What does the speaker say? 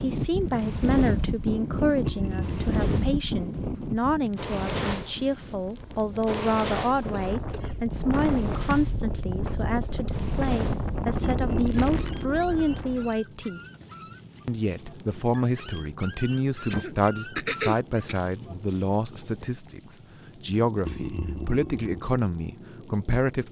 He seemed by his manner to be encouraging us to have patience, nodding to us in a cheerful, although rather odd way, and smiling constantly so as to display a set of the most brilliantly white teeth. And yet the former history continues to be studied side by side with the laws of statistics, geography, political economy, comparative